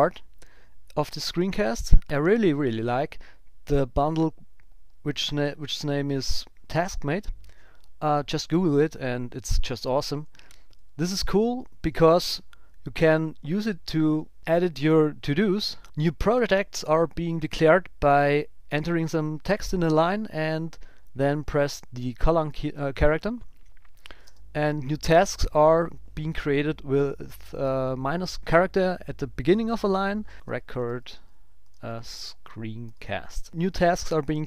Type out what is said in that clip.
part of the screencast. I really like the bundle which name is Taskmate. Just Google it and it's just awesome. This is cool because you can use it to edit your to-dos. New projects are being declared by entering some text in a line and then press the colon character. And new tasks are being created with minus character at the beginning of a line. Record a screencast. New tasks are being